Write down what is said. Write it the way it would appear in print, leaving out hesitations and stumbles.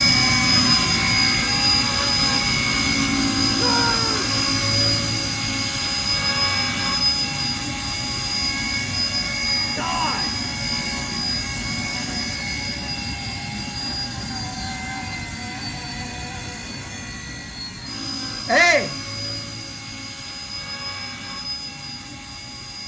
Hey!